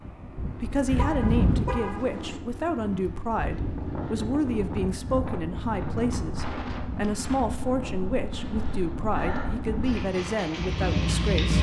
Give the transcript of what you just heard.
because he had a name to give which, without undue pride, was worthy of being spoken in high places, and a small fortune which, with due pride, he could leave at his end without disgrace.